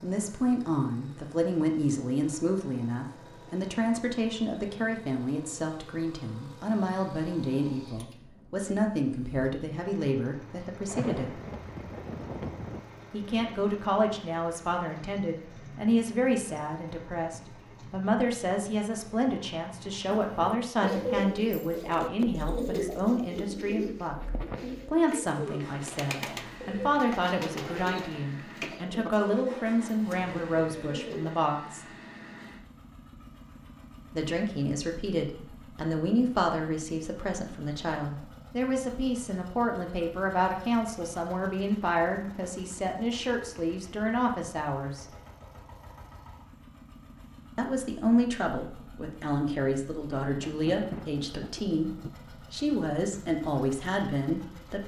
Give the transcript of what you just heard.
From this point on, the flitting went easily and smoothly enough, and the transportation of the Carey family itself to Greentown on a mild budding day in April was nothing compared to the heavy labor that had preceded it. He can't go to college now as Father intended, and he is very sad and depressed. But Mother says he has a splendid chance to show what Father's son can do without any help but his own industry and luck. Plant something, I said, and Father thought it was a good idea, and took a little crimson rambler rose bush from the box. The drinking is repeated, and the weenie father receives a present from the child. There was a piece in the Portland paper about a council somewhere being fired because he sat in his shirt sleeves during office hours. That was the only trouble with Ellen Carey's little daughter Julia, age 13. She was, and always had been, the